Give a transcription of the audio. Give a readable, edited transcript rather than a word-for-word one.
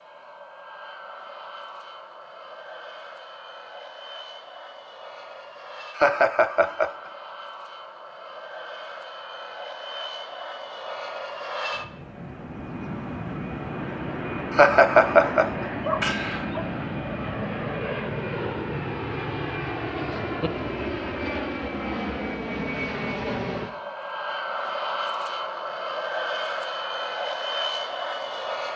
(no speech)